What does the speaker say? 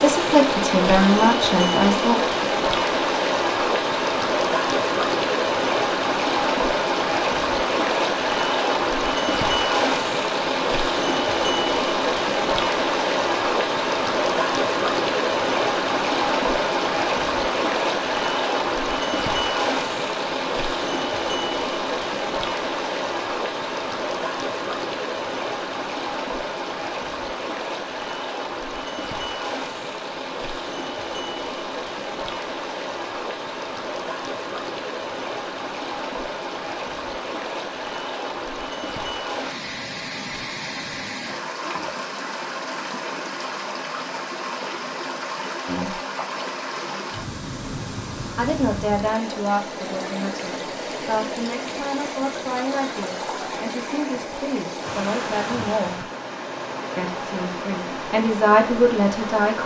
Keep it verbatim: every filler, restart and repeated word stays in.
This affected him very much, and I thought, I did not dare then to ask what was the matter, but the next time I saw her crying like this, and she seemed displeased, so I said no more. That seems brief, and desired we would let her die